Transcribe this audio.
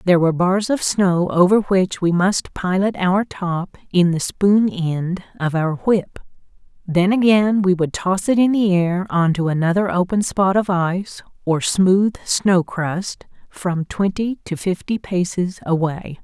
There were bars of snow over which we must pilot our top in the spoon end of our whip. Then again we would toss it in the air onto another open spot of ice or smooth snow crust from 20 to 50 paces away.